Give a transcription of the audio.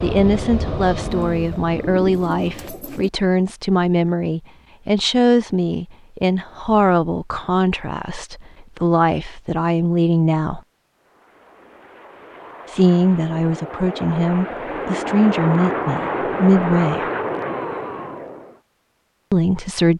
The innocent love story of my early life returns to my memory and shows me in horrible contrast the life that I am leading now. Seeing that I was approaching him, the stranger met me midway. Willing to